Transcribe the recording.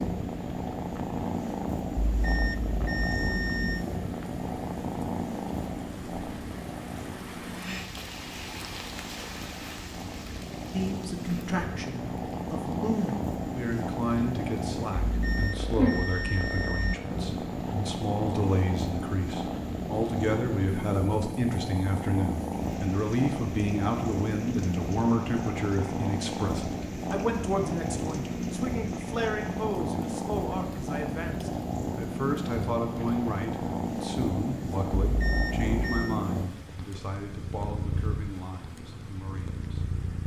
Is a contraction of moving. We are inclined to get slack and slow with our camping arrangements, and small delays increase. Altogether, we have had a most interesting afternoon, and the relief of being out of the wind and in a warmer temperature is inexpressible. I went towards the next point, swinging the flaring poles in a slow arc as I advanced. At first, I thought of going right, and soon, luckily, changed my mind and decided to follow the curving